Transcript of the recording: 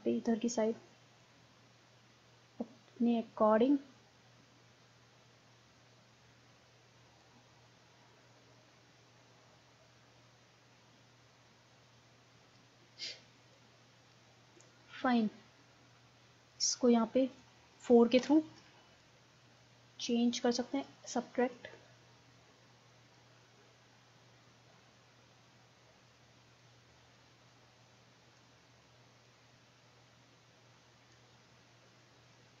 पे इधर की साइड अपने अकॉर्डिंग फाइन। इसको यहाँ पे 4 के थ्रू चेंज कर सकते हैं, सब्ट्रैक्ट